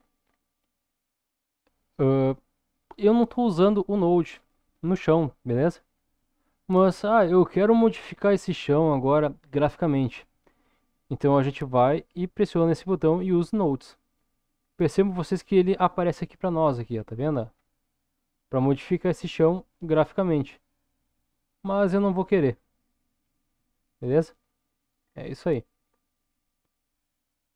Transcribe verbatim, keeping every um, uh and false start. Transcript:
Uh, eu não estou usando o Node no chão, beleza? Mas, ah, eu quero modificar esse chão agora graficamente. Então a gente vai e pressiona esse botão e usa Nodes. Percebam vocês que ele aparece aqui para nós, aqui, ó, tá vendo? Para modificar esse chão graficamente. Mas eu não vou querer. Beleza? É isso aí.